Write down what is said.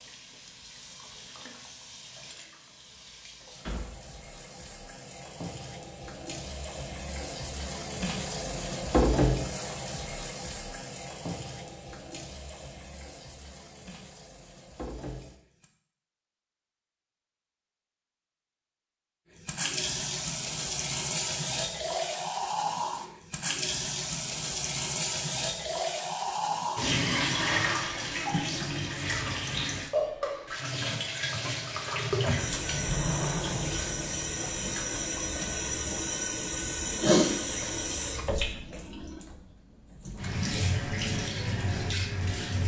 (no speech)